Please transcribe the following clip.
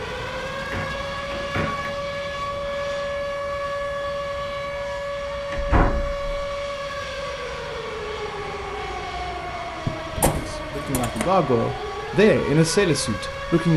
Looking like a gargoyle. There, in a sailor suit, looking